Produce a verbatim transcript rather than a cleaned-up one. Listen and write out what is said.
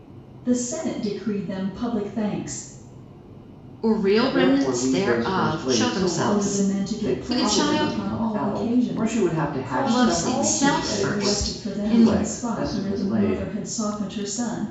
The Senate decreed them public thanks. Or real remnants thereof show themselves. For the child or she would have to have loves itself first. Anyway, that's the mother had softened her son.